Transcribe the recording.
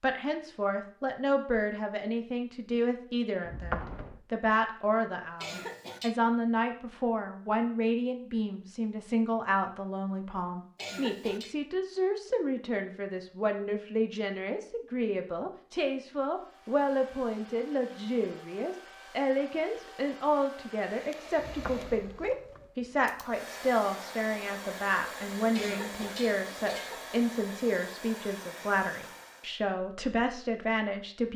But henceforth let no bird have anything to do with either of them, the bat or the owl. As on the night before, one radiant beam seemed to single out the lonely palm. Methinks he deserves some return for this wonderfully generous, agreeable, tasteful, well-appointed, luxurious, elegant, and altogether acceptable banquet. He sat quite still, staring at the bat, and wondering to hear such insincere speeches of flattery. Show to best advantage to